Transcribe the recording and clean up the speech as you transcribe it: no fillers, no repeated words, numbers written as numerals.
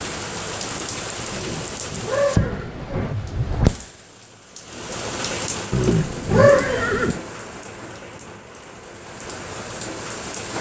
(no speech)